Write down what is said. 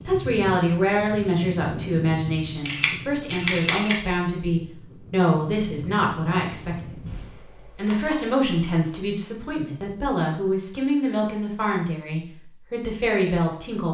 Thus reality rarely measures up to imagination. The first answer is almost bound to be, no, this is not what I expected. And the first emotion tends to be disappointment that Bella, who was skimming the milk in the farm dairy, heard the fairy bell tinkle